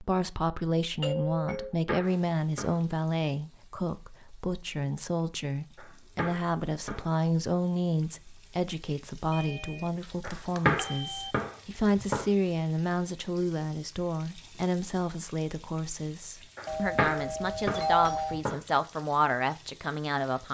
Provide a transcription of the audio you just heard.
sparse population and want make every man his own valet, cook, butcher, and soldier, and the habit of supplying his own needs educates the body to wonderful performances. He finds Assyria and the mounds of Cholula at his door, and himself has laid the courses. Her garments, much as a dog frees himself from water after coming out of a pond.